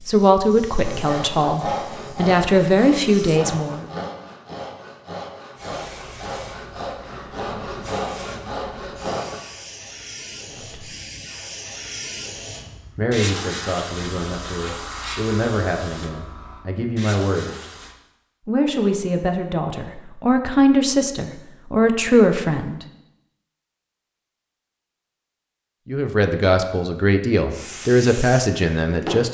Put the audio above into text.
Sir Walter would quit Kellynch Hall, and after a very few days more Mary, he said softly, going up to her, it will never happen again. I give you my word. Where shall we see a better daughter, or a kinder sister, or a truer friend? You have read the Gospels a great deal. There is a passage in them that just